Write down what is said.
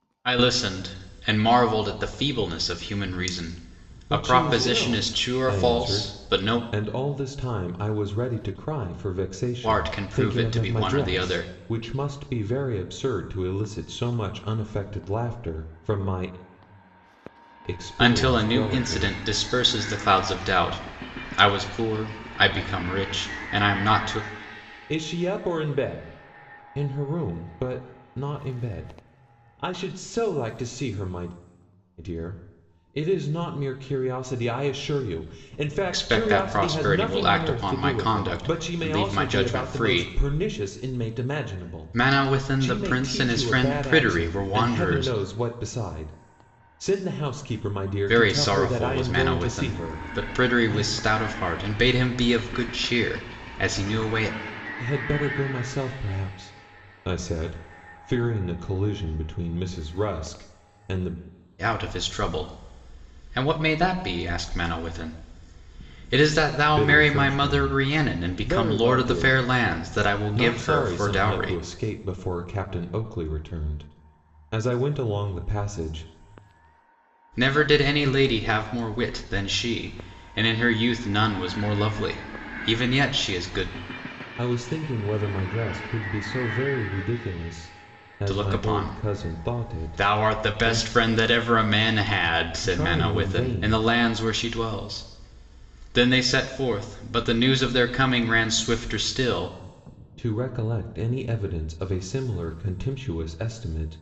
I listened, and marveled at the feebleness of human reason. A proposition is true or false, but no... And all this time I was ready to cry for vexation. Art can prove it to be one or the other. Which must be very absurd to elicit so much unaffected laughter from my experience. Until a new incident disperses the clouds of doubt. I was poor, I become rich, and I am not to... Is she up or in bed? In her room, but not in bed. I should so like to see her, my dear. It is not mere curiosity, I assure you. In fact, expect that prosperity will act upon my conduct, but she may leave my judgment free. The most pernicious inmate imaginable. Manawyddan the prince and his friend Pryderi were wanderers. Heaven knows what beside. Send the housekeeper, my dear. Very sorrowful was Manawyddan, but Pryderi was stout of heart and bade him be of good cheer, as he knew a way. I had better go myself, perhaps, I said, fearing a collision between Mrs. Rusk and the... out of his trouble. And what may that be? Asked Manawyddan. It is that thou marry my mother Rhiannon and become lord of the fair lands that I will give her for dowry. To escape before Captain Oakley returned. As I went along the passage, never did any lady have more wit than she, and in her youth none was more lovely. Even yet she is good. I was thinking whether my dress could be so very ridiculous to look upon. Cousin thought it. Thou art the best friend that ever a man had, said Manawyddan, in the lands where she dwells. Then they set forth, but the news of their coming ran swifter still. To recollect any evidence of a similar contemptuous estimate